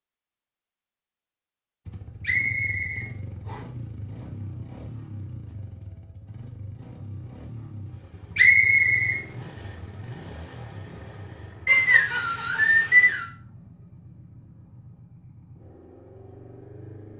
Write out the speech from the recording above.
(no speech)